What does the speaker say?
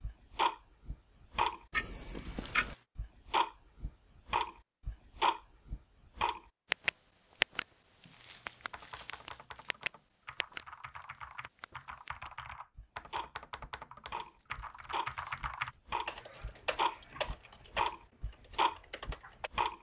(no speech)